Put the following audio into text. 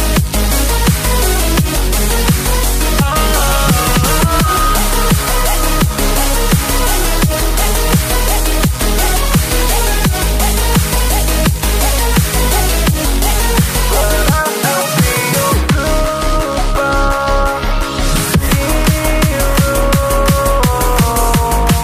(no speech)